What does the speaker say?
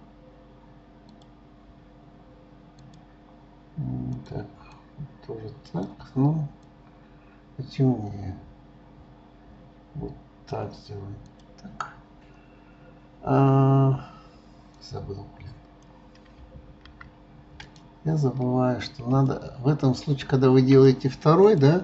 Так, тоже так, ну, потемнее. Вот так сделаем. Так. Забыл, блин. Я забываю, что надо в этом случае, когда вы делаете второй, да,